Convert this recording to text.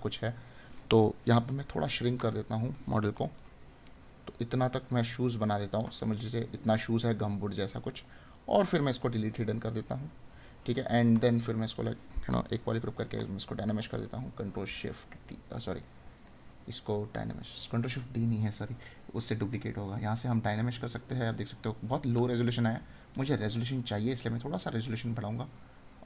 कुछ है। तो यहाँ पे मैं थोड़ा श्रिंक कर देता हूँ मॉडल को, तो इतना तक मैं शूज़ बना देता हूँ, समझ लीजिए इतना शूज़ है, गमबूट जैसा कुछ, और फिर मैं इसको डिलीट हिडन कर देता हूँ, ठीक है। एंड देन फिर मैं इसको एक पॉलीग्रुप करके मैं इसको डायनामेश कर देता हूँ, कंट्रोल शिफ्ट डी नहीं है सॉरी, उससे डुप्लीकेट होगा। यहाँ से हम डायनामेश कर सकते हैं, आप देख सकते हो बहुत लो रेजोल्यूशन आया, मुझे रेजोल्यूशन चाहिए इसलिए मैं थोड़ा सा रेजोल्यूशन बढ़ाऊँगा